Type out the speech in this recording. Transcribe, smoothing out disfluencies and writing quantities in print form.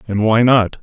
And why not?